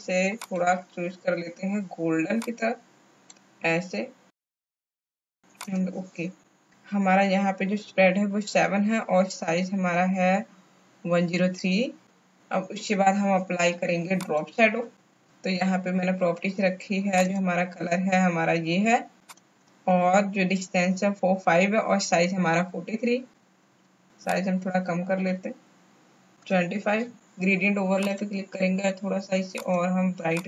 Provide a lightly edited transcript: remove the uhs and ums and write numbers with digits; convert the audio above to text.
से थोड़ा चूज कर लेते हैं गोल्डन की तरफ ऐसे एंड ओके। हमारा यहाँ पे जो स्प्रेड है वो 7 है और साइज हमारा है 103। अब उसके बाद हम अप्लाई करेंगे ड्रॉप शैडो। तो यहाँ पे मैंने प्रॉपर्टीज रखी है, जो हमारा कलर है हमारा ये है और जो डिस्टेंस है 4-5 है और साइज हमारा 43। साइज हम थोड़ा कम कर लेते हैं 25। ग्रेडियंट ओवरले पे क्लिक करेंगे थोड़ा सा इसे और हम ब्राइट